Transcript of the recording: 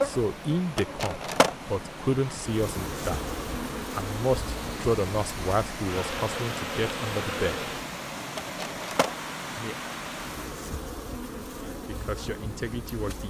So in they come, but couldn't see us in the dark, and must draw the nurse whilst he was hustling to get under the bed. Yeah. Because your integrity was the